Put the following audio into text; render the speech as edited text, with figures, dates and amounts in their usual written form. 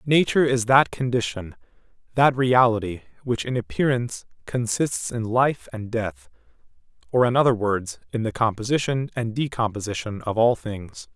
Nature is that condition, that reality, which in appearance consists in life and death, or in other words, in the composition and decomposition of all things.